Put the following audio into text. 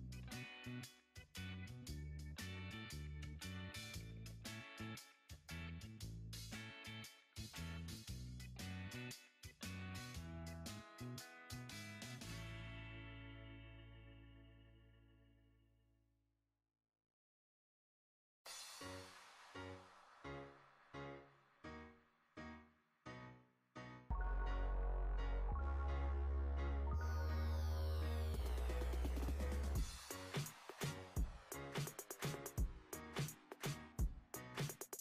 (no speech)